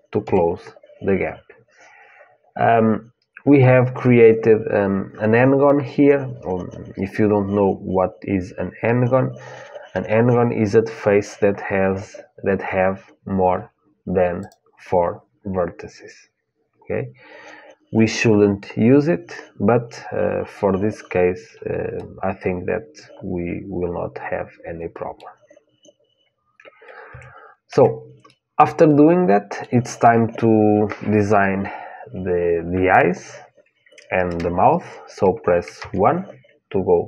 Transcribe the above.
to close the gap. We have created an n-gon here. If you don't know what is an n-gon is a face that have more than 4 vertices. Okay, we shouldn't use it, but for this case I think that we will not have any problem. So after doing that, it's time to design the eyes and the mouth. So press 1 to go